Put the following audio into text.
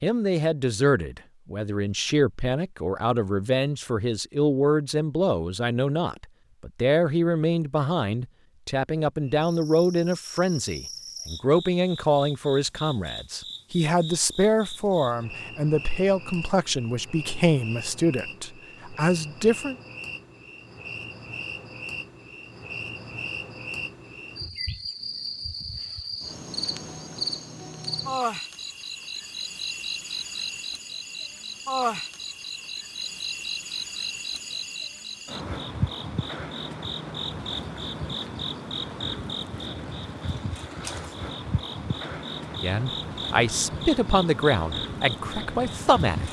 Him they had deserted, whether in sheer panic or out of revenge for his ill words and blows, I know not. But there he remained behind, tapping up and down the road in a frenzy, and groping and calling for his comrades. He had the spare form and the pale complexion which became a student. As different... Again, I spit upon the ground and crack my thumb at it.